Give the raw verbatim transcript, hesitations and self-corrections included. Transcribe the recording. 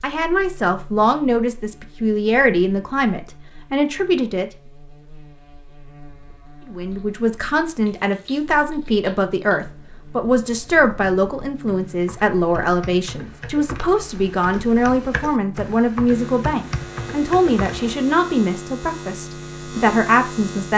I had myself long noticed this peculiarity in the climate, and attributed it to a wind which was constant at a few thousand feet above the earth, but was disturbed by local influences at lower elevations. She was supposed to be gone to an early performance at one of the musical banks, and told me that she should not be missed till breakfast, but that her absence must